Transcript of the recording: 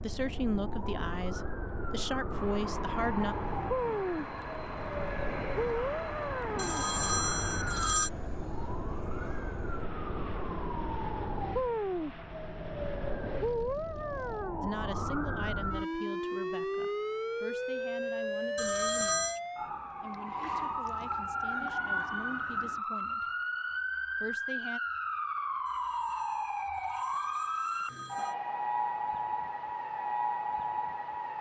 The searching look of the eyes, the sharp voice, the hard knock. Not a single item that appealed to Rebecca. First they had it I wanted to marry the minister, and when he took a wife in Standish, I was known to be disappointed. First they had...